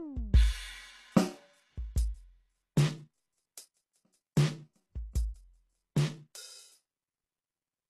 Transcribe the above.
(no speech)